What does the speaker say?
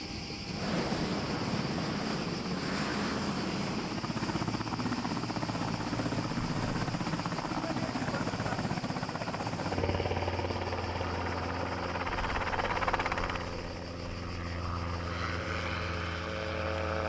(no speech)